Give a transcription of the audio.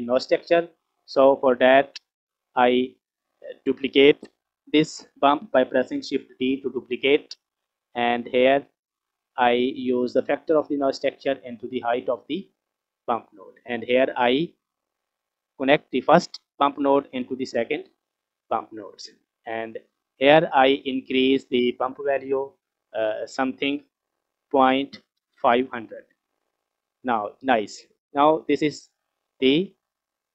no structure. So for that I duplicate this bump by pressing Shift D to duplicate, and here I use the factor of the noise texture into the height of the bump node, and here I connect the first bump node into the second bump nodes, and here I increase the bump value something 0.500. Now nice. Now this is the